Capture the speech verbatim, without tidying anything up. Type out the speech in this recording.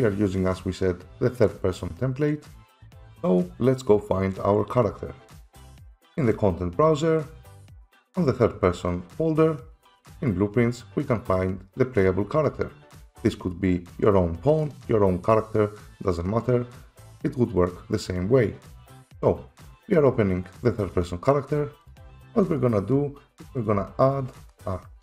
We are using, as we said, the third person template. So let's go find our character. In the content browser, on the third person folder, in blueprints, we can find the playable character. This could be your own pawn, your own character, doesn't matter. It would work the same way. So we are opening the third person character. What we're gonna do is we're gonna add our